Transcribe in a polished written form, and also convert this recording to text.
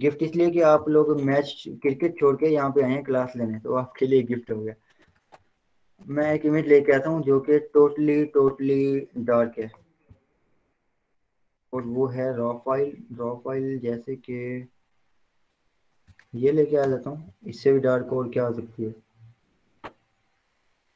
Gift इसलिए कि आप लोग मैच क्रिकेट छोड़ के यहाँ पे आए हैं क्लास लेने, तो आपके लिए गिफ्ट हो गया। मैं एक इमेज लेके आता हूँ जो कि टोटली डार्क है, और वो है रॉ फाइल जैसे कि ये लेके आ जाता हूँ। इससे भी डार्क और क्या हो सकती है,